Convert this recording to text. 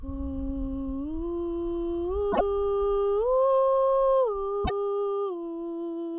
(no speech)